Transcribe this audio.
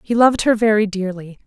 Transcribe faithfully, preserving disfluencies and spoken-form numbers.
He loved her very dearly,